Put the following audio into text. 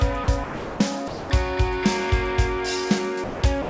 (no speech)